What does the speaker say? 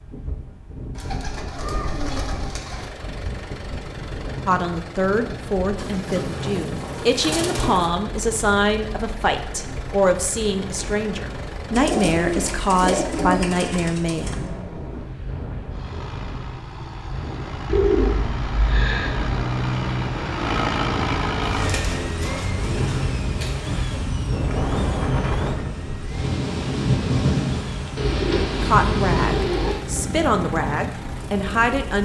Caught on the 3rd, 4th, and 5th of June. Itching in the palm is a sign of a fight or of seeing a stranger. Nightmare is caused by the nightmare man. Cotton rag. Spit on the rag and hide it under